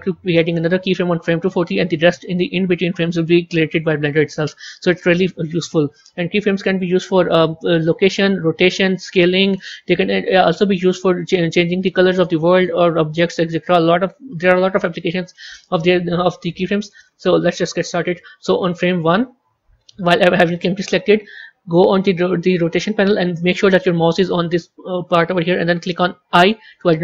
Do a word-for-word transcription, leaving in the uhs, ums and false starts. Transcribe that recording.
to be adding another keyframe on frame two forty, and the rest in the in between frames will be created by Blender itself. So it's really useful. And keyframes can be used for uh, location, rotation, scaling. They can uh, also be used for ch changing the colors of the world or objects, et cetera. A lot of there are a lot of applications of the of the keyframes. So let's just get started. So on frame one, while having keyframe selected, go on the, the rotation panel and make sure that your mouse is on this uh, part over here, and then click on I to